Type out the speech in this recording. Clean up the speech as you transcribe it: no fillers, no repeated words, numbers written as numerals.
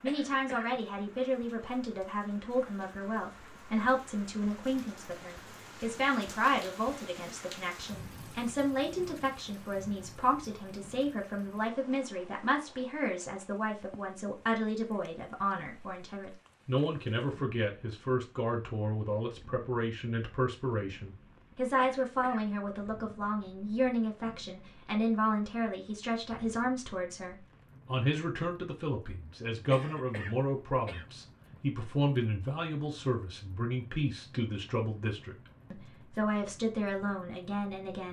Many times already had he bitterly repented of having told him of her wealth, and helped him to an acquaintance with her. His family pride revolted against the connection, and some latent affection for his niece prompted him to save her from the life of misery that must be hers as the wife of one so utterly devoid of honor or integrity. No one can ever forget his first guard tour with all its preparation and perspiration. His eyes were following her with a look of longing, yearning affection, and involuntarily he stretched out his arms towards her. On his return to the Philippines as governor of the Moro province, he performed an invaluable service in bringing peace to this troubled district. Though I have stood there alone again and again,